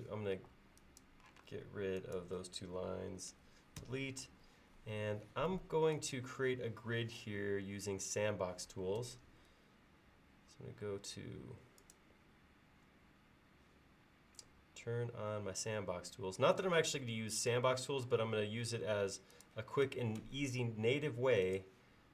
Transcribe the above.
I'm going to get rid of those 2 lines, delete, and I'm going to create a grid here using Sandbox tools. So I'm going to go to turn on my Sandbox tools. Not that I'm actually going to use Sandbox tools, but I'm going to use it as a quick and easy native way